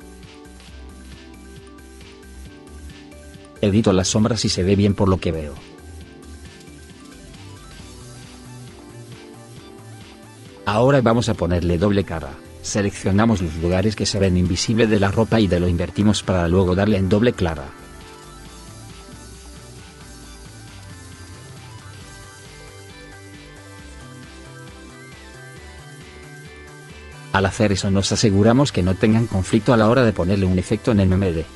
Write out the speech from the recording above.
Edito las sombras y se ve bien por lo que veo. Ahora vamos a ponerle doble cara. Seleccionamos los lugares que se ven invisibles de la ropa y lo invertimos para luego darle en doble clara. Al hacer eso nos aseguramos que no tengan conflicto a la hora de ponerle un efecto en el MMD.